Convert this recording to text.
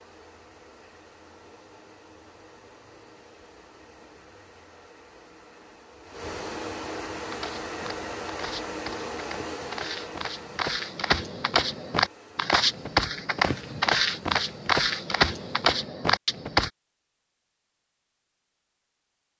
(no speech)